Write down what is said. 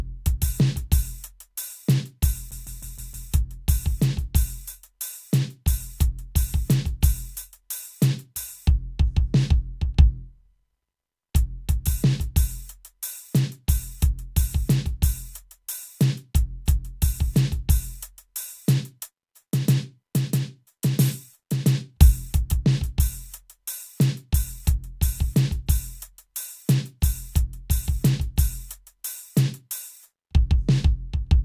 (no speech)